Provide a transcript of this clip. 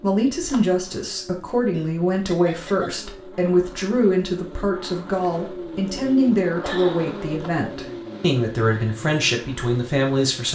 Mellitus and Justus accordingly went away first, and withdrew into the parts of Gaul, intending there to await the event. Seeing that there had been friendship between the families for